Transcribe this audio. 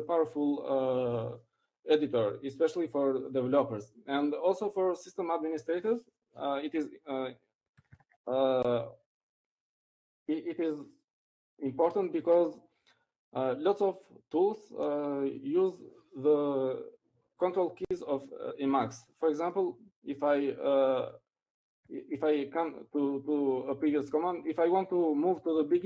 powerful editor, especially for developers and also for system administrators. It is important because lots of tools use the control keys of Emacs. For example, if I come to a previous command, if I want to move to the beginning